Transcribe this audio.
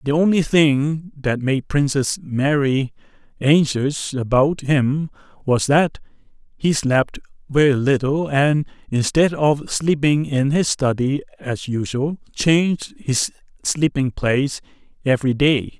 The only thing that made Princess Mary anxious about him was that he slept very little, and instead of sleeping in his study as usual, changed his sleeping place every day.